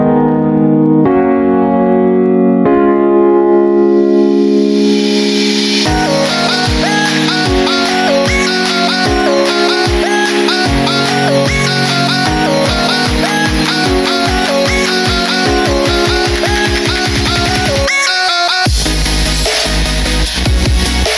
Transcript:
(no speech)